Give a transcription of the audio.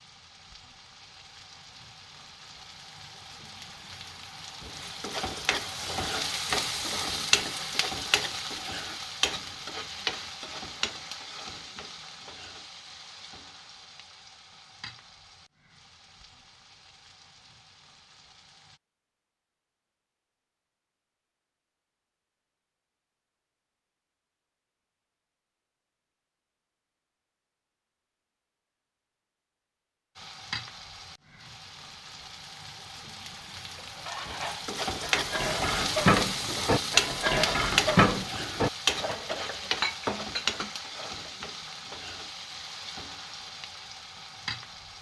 (no speech)